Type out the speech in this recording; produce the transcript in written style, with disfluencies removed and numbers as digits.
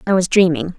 I was dreaming.